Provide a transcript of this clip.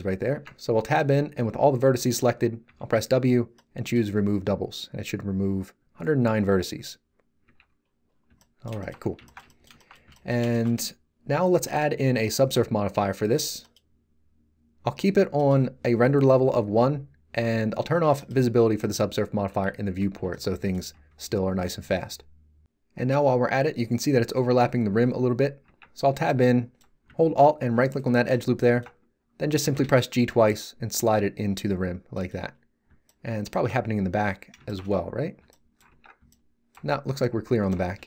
right there. So we'll tab in, and with all the vertices selected, I'll press W and choose remove doubles. And it should remove 109 vertices. All right, cool. And now let's add in a subsurf modifier for this. I'll keep it on a render level of 1, and I'll turn off visibility for the subsurf modifier in the viewport so things still are nice and fast. And now while we're at it, you can see that it's overlapping the rim a little bit. So I'll tab in, hold Alt and right click on that edge loop there, then just simply press G twice and slide it into the rim like that. And it's probably happening in the back as well, right? Now it looks like we're clear on the back.